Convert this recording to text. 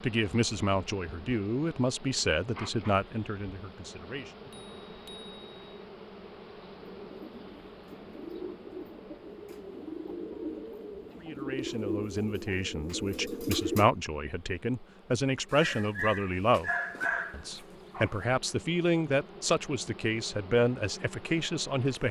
To give Mrs. Mountjoy her due, it must be said that this had not entered into her consideration. Reiteration of those invitations which Mrs. Mountjoy had taken as an expression of brotherly love, and perhaps the feeling that such was the case had been as efficacious on his behalf